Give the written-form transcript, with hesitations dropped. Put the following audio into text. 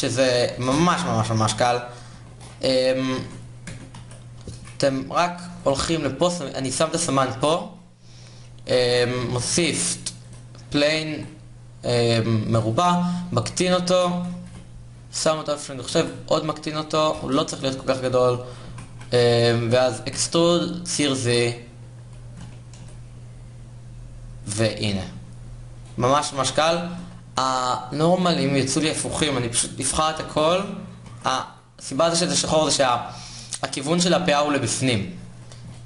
שזה ממש ממש ממש קל. אתם רק הולכים לפה, אני שם את הסמן פה, מוסיף פליין מרובע, מקטין אותו, שם אותו איפה שאני חושב, עוד מקטין אותו, הוא לא צריך להיות כל כך גדול, ואז אקסטרוד, ציר Z, והנה. ממש ממש קל. הנורמלים יצאו לי הפוכים, אני פשוט אבחר את הכל. הסיבה שזה שחור זה שהכיוון של הפאה הוא לבפנים.